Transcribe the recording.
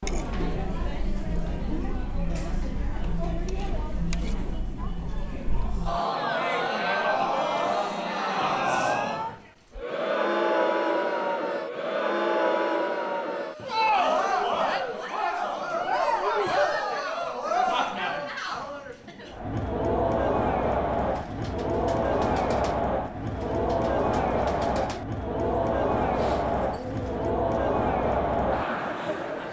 (no speech)